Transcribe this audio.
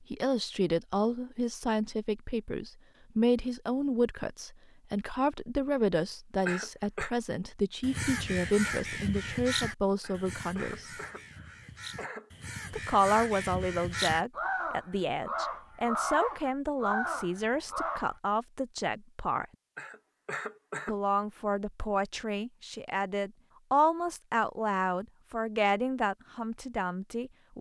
He illustrated all his scientific papers, made his own woodcuts, and carved the reredos that is at present the chief feature of interest in the church at Bolsover Congress. The collar was a little jagged at the edge, and so came the long scissors to cut off the jagged part. "Too long for the poetry," she added, almost out loud, forgetting that Humpty Dumpty